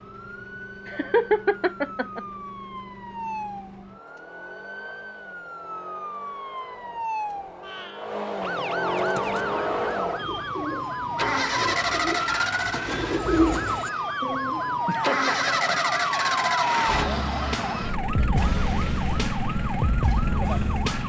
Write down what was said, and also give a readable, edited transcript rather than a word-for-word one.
(no speech)